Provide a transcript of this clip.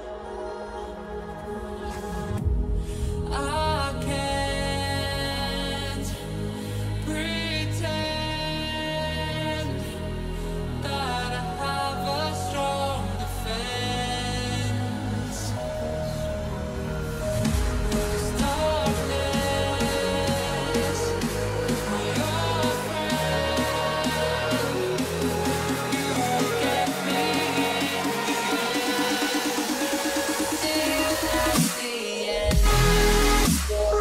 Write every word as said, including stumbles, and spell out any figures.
(no speech)